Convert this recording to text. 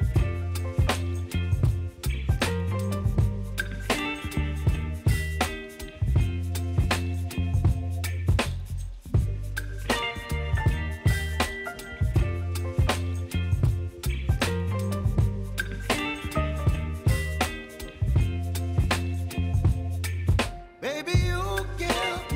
Baby,